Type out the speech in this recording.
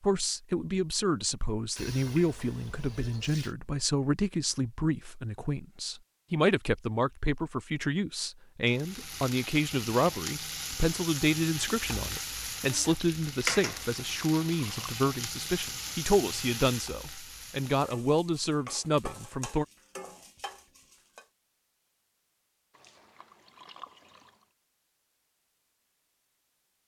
Of course, it would be absurd to suppose that any real feeling could have been engendered by so ridiculously brief an acquaintance. He might have kept the marked paper for future use, and, on the occasion of the robbery, penciled a dated inscription on it, and slipped it into the safe as a sure means of diverting suspicion. He told us he had done so, and got a well-deserved snubbing from Thornton.